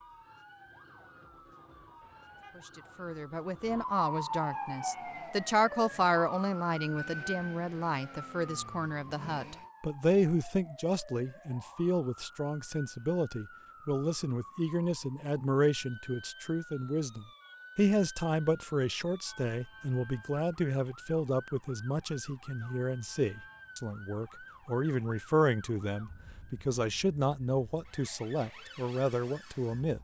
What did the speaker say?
Pushed it further, but within all was darkness, the charcoal fire only lighting with a dim red light the furthest corner of the hut. But they who think justly and feel with strong sensibility will listen with eagerness and admiration to its truth and wisdom. He has time but for a short stay, and will be glad to have it filled up with as much as he can hear and see. Excellent work, or even referring to them, because I should not know what to select, or rather what to omit.